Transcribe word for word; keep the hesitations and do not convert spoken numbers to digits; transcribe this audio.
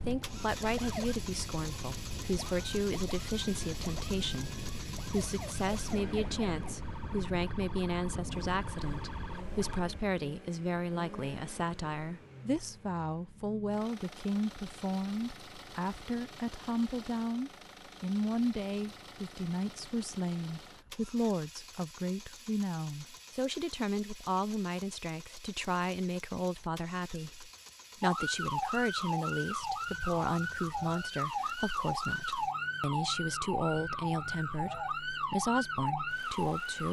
Think, what right have you to be scornful, whose virtue is a deficiency of temptation, whose success may be a chance, whose rank may be an ancestor's accident, whose prosperity is very likely a satire. This vow full well the king performed, after at Humbledown, in one day fifty knights were slain, with lords of great renown. So she determined with all her might and strength to try and make her old father happy. Not that she would encourage him in the least, the poor uncouth monster, of course not. Annie, she was too old and ill-tempered. Miss Osborne, too old too.